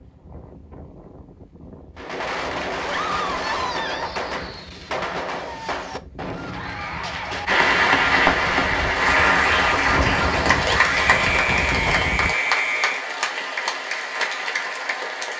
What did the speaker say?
(no speech)